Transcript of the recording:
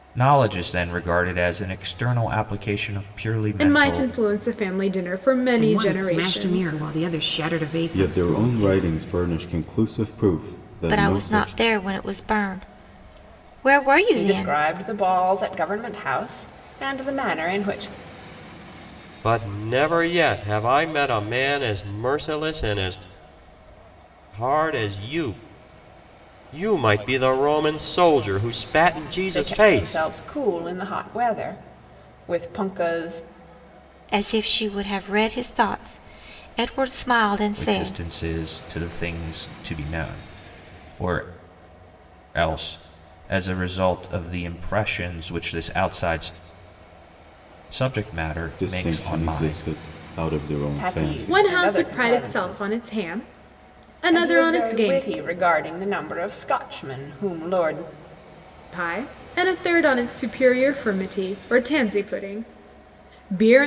Knowledge is then regarded as an external application of purely mental... And might influence the family dinner for many generations. One smashed a mirror while the other shattered a vase. Yet their own writings furnish conclusive proof that But I was not there when it was burned. Where were you then? He described the balls at Government House and the manner in which... But never yet have I met a man as merciless and as hard as you. You might be the Roman soldier who spat in Jesus' face. They kept themselves cool in the hot weather, with punkas. As if she would have read his thoughts, Edward smiled and said, "Existence is to the things to be known, or else, as a result of the impressions which this outside subject matter makes on mind." Out of their own fancy. One house would pride itself on its ham, another on its game. Witty regarding the number of Scotchmen whom Lord Pie, and a third on its superior firmity, or tansy pudding. Beer